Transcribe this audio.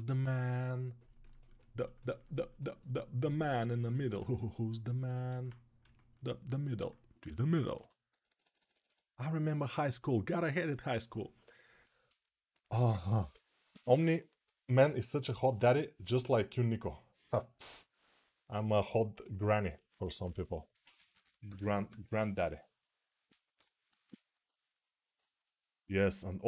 The man. The man in the middle. Who's the man? The middle. To the middle. I remember high school. God, I hated high school. Omni man is such a hot daddy, just like you, Nico. I'm a hot granny for some people. Granddaddy. Yes, and